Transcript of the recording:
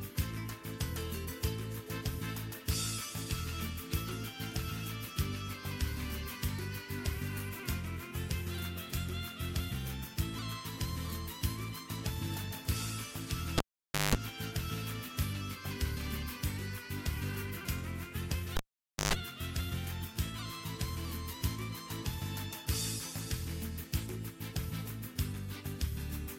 (no speech)